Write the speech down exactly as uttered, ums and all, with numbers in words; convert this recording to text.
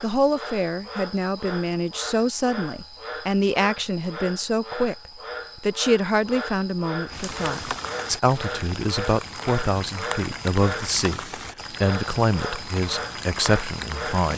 The whole affair had now been managed so suddenly, and the action had been so quick, that she had hardly found a moment for thought. Its altitude is about four thousand feet above the sea, and the climate is exceptionally fine.